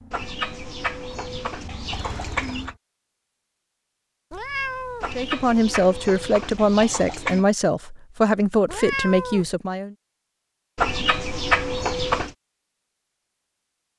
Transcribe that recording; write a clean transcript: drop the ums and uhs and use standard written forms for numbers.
Take upon himself to reflect upon my sex and myself, for having thought fit to make use of my own